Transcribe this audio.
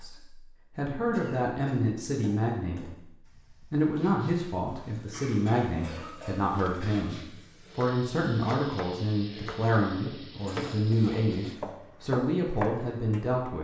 had heard of that eminent city magnate, and it was not his fault if the city magnate had not heard of him, for in certain articles in the Clarion or the New Age, Sir Leopold had been dealt with